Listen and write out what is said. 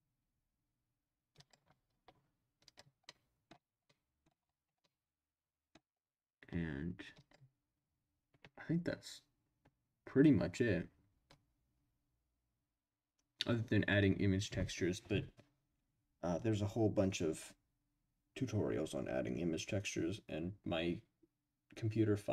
And I think that's pretty much it, other than adding image textures. But there's a whole bunch of tutorials on adding image textures, and my computer